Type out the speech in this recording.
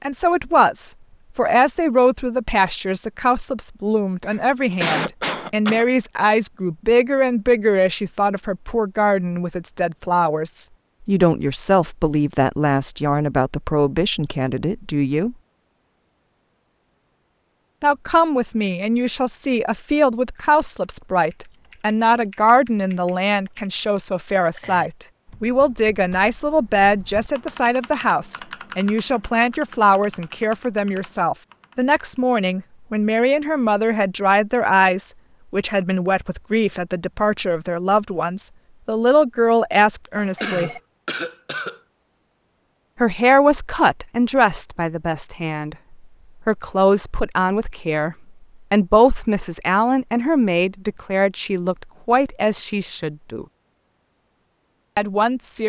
And so it was, for as they rode through the pastures, the cowslips bloomed on every hand, and Mary's eyes grew bigger and bigger as she thought of her poor garden with its dead flowers. You don't yourself believe that last yarn about the Prohibition candidate, do you? Now come with me, and you shall see a field with cowslips bright, and not a garden in the land can show so fair a sight. We will dig a nice little bed just at the side of the house, and you shall plant your flowers and care for them yourself. The next morning, when Mary and her mother had dried their eyes, which had been wet with grief at the departure of their loved ones, the little girl asked earnestly. Her hair was cut and dressed by the best hand, her clothes put on with care, and both Mrs. Allen and her maid declared she looked quite as she should do. Had one